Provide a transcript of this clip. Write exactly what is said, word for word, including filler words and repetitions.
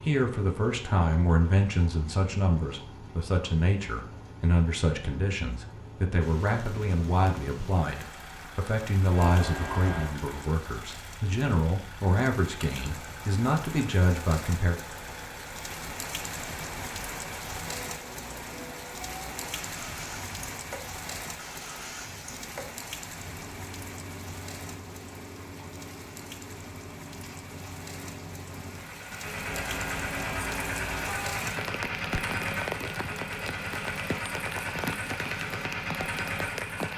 Here, for the first time, were inventions in such numbers, of such a nature, and under such conditions, that they were rapidly and widely applied, affecting the lives of a great number of workers. The general, or average gain, is not to be judged by comparison.